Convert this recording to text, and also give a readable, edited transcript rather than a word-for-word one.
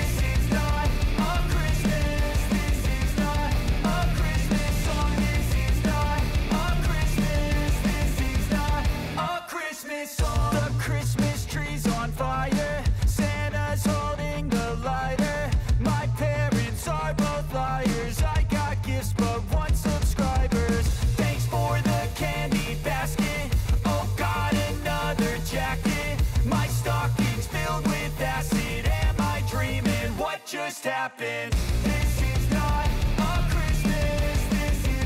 Just happened.